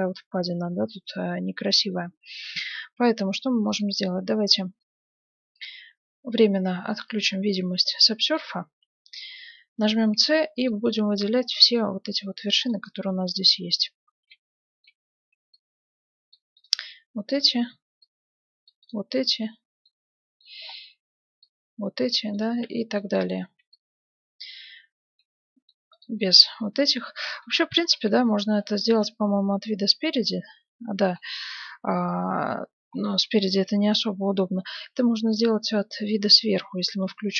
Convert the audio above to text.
вот впадина, да, тут некрасивая. Поэтому что мы можем сделать? Давайте временно отключим видимость Subsurf. Нажмем C и будем выделять все вот эти вот вершины, которые у нас здесь есть. Вот эти, вот эти, вот эти, да, и так далее. Без вот этих. Вообще, в принципе, да, можно это сделать, по-моему, от вида спереди. Да. Но спереди это не особо удобно. Это можно сделать от вида сверху. Если мы включим